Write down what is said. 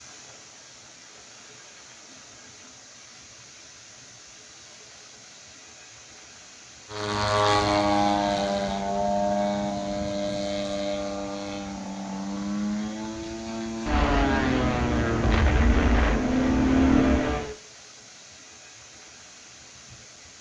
(no speech)